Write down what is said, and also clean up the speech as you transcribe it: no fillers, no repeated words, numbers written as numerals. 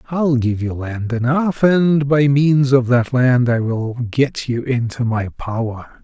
I'll give you land enough, and by means of that land I will get you into my power.